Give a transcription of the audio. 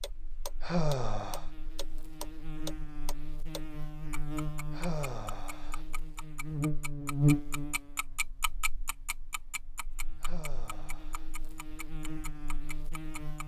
(no speech)